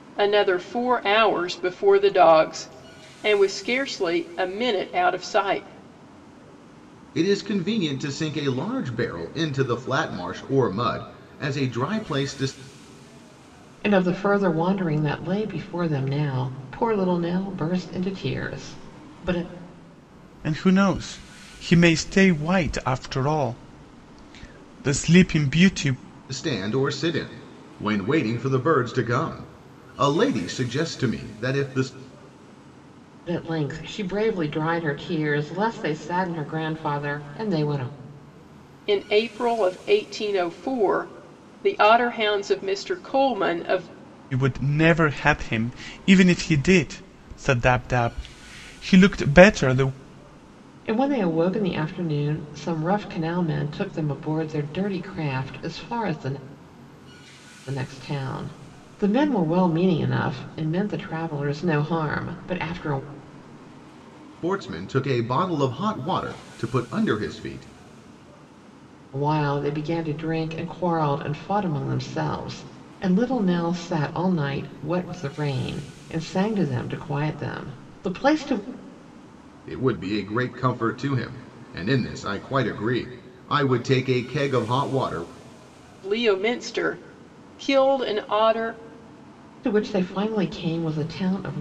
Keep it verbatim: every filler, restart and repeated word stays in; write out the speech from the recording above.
another four hours before the dogs, and was scarcely a minute out of sight. It is convenient to sink a large barrel into the flat marsh or mud as a dry place to... And of the further wandering that lay before them now, poor little Nell burst into tears. But it... And who knows? He may stay white after all. The Sleeping Beauty... Stand or sit in, when waiting for the birds to come. A lady suggests to me that if the... At length she bravely dried her tears, lest they sadden her grandfather, and they went on. In April of eighteen oh four, the otter hounds of Mister Coleman of... You would never have him, even if he did, said Dab-Dab. He looked better the... And when they awoke in the afternoon, some rough canal men took them aboard their dirty craft as far as the, the next town. The men were well-meaning enough, and meant the travelers no harm, but after a... Sportsman took a bottle of hot water to put under his feet. A while they began to drink and quarreled and fought among themselves, and little Nell sat all night, wet with the rain, and sang to them to quiet them. The place to... It would be a great comfort to him, and in this I quite agree. I would take a keg of hot water. Leominster killed an otter. To which they finally came was a town of